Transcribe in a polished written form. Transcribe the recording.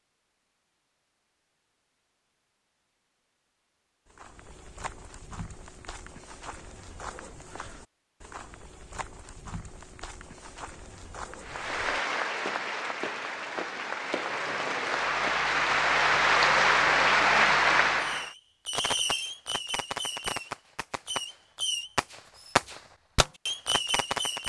(no speech)